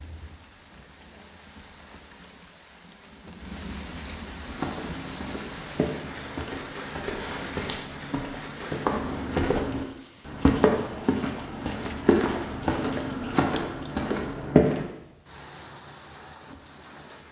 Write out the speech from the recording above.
(no speech)